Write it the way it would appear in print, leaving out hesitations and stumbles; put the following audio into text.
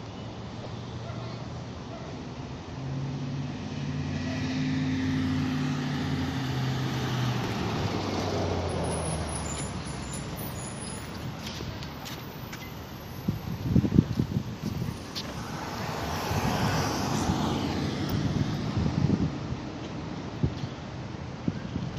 (no speech)